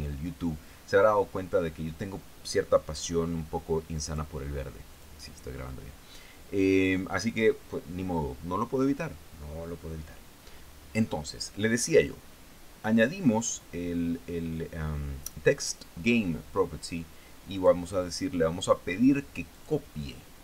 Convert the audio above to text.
el YouTube, se habrá dado cuenta de que yo tengo cierta pasión un poco insana por el verde. Sí, estoy grabando bien. Así que, pues, ni modo, no lo puedo evitar. Entonces, le decía yo, añadimos el text game property y vamos a decirle, vamos a pedir que copie